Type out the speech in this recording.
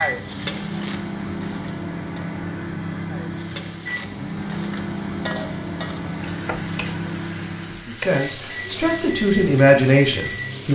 Hi. Sense, stretch the tooth in imagination.